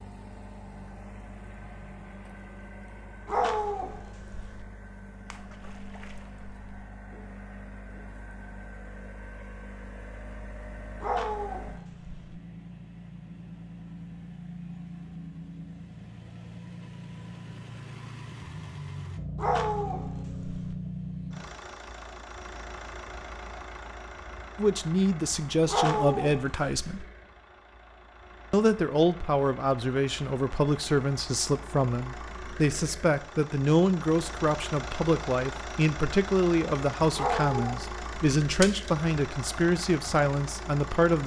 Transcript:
which need the suggestion of advertisement. Know that their old power of observation over public servants has slipped from them. They suspect that the known gross corruption of public life, and particularly of the House of Commons, is entrenched behind a conspiracy of silence on the part of